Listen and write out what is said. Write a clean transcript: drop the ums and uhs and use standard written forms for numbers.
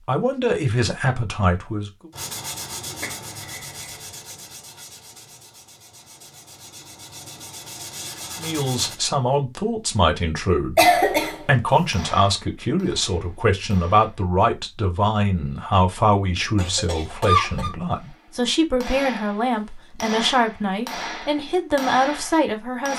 I wonder if his appetite was good. Meals some odd thoughts might intrude, and conscience ask a curious sort of question about the right divine, how far we should sell flesh and blood. So she prepared her lamp and a sharp knife, and hid them out of sight of her husband.